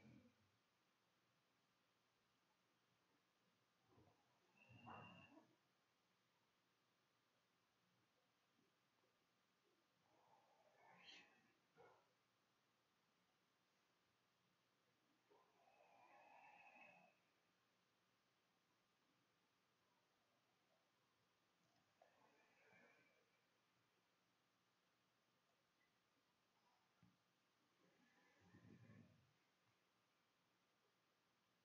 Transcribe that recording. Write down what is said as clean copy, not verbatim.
(no speech)